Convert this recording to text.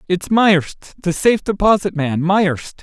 It's Maersk, the safe deposit man, Maersk.